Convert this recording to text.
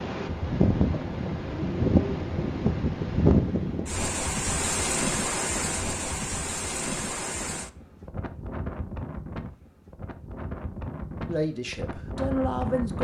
Ladyship. Dunlavin's